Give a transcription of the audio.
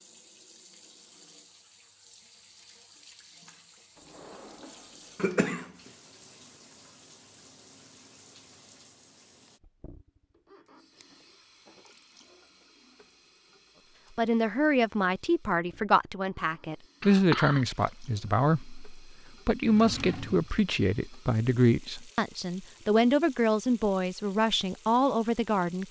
But in the hurry of my tea party, forgot to unpack it. This is a charming spot, Mr. Bauer, but you must get to appreciate it by degrees. The Wendover girls and boys were rushing all over the garden,